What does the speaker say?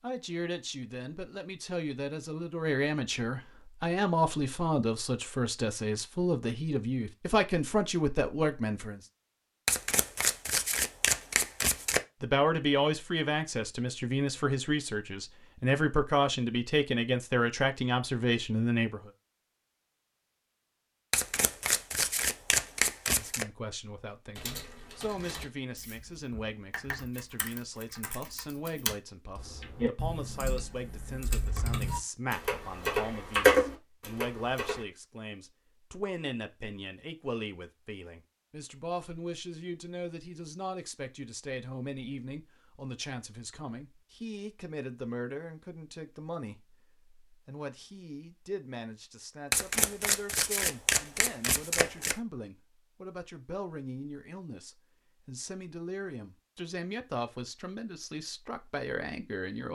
I jeered at you then, but let me tell you that as a literary amateur, I am awfully fond of such first essays, full of the heat of youth. If I confront you with that workman, for instance. The Bower to be always free of access to Mr. Venus for his researches, and every precaution to be taken against their attracting observation in the neighborhood. Asking a question without thinking. So Mr. Venus mixes and Weg mixes, and Mr. Venus lights and puffs, and Weg lights and puffs. The palm of Silas Weg descends with a sounding smack upon the palm of Venus, and Weg lavishly exclaims, "Twin in opinion, equally with feeling." Mr. Boffin wishes you to know that he does not expect you to stay at home any evening, on the chance of his coming. He committed the murder and couldn't take the money. And what he did manage to snatch up, he hid under a stone. And then, what about your trembling? What about your bell ringing in your illness? And semi-delirium? Mr. Zamyotov was tremendously struck by your anger and your